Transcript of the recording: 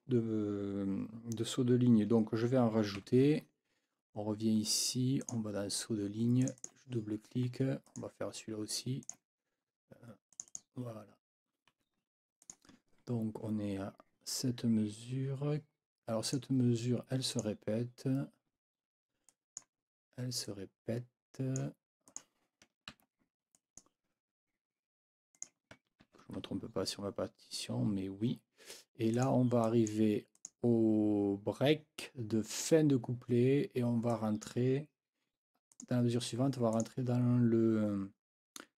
de saut de ligne, donc je vais en rajouter. On revient ici, on va dans le saut de ligne, je double-clique, on va faire celui-là aussi. Voilà. Donc on est à cette mesure. Alors cette mesure, elle se répète. Elle se répète. Je ne me trompe pas sur ma partition, mais oui. Et là, on va arriver au break de fin de couplet et on va rentrer dans la mesure suivante, on va rentrer dans le